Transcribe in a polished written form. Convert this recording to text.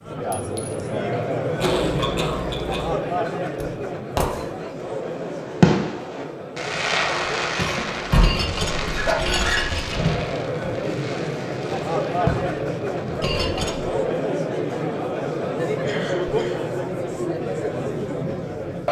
(no speech)